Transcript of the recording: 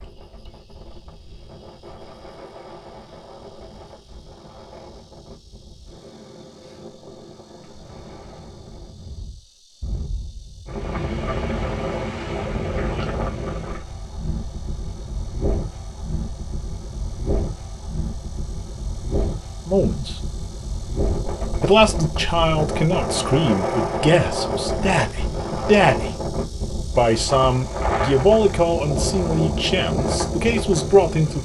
Moments. At last the child cannot scream, but gasps, "Daddy! Daddy!" By some diabolical and seemingly chance, the case was brought into